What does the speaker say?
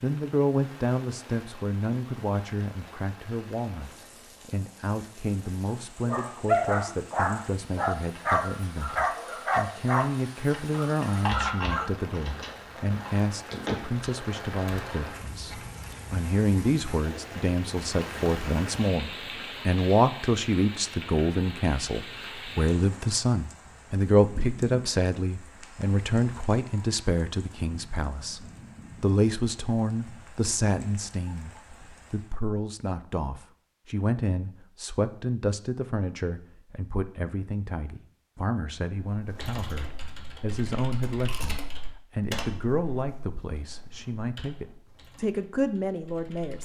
Then the girl went down the steps where none could watch her and cracked her walnut, and out came the most splendid court dress that any dressmaker had ever invented. And carrying it carefully in her arms, she knocked at the door, and asked if the princess wished to buy her curtains. On hearing these words, the damsel set forth once more, and walked till she reached the golden castle, where lived the sun. And the girl picked it up sadly, and returned quite in despair to the king's palace. The lace was torn, the satin stained, the pearls knocked off. She went in, swept and dusted the furniture, and put everything tidy. The farmer said he wanted a cowherd, as his own had left him, and if the girl liked the place, she might take it. Take a good many Lord Mayors